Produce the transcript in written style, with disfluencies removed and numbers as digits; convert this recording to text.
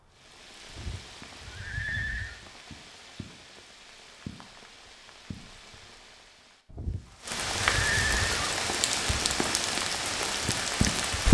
(no speech)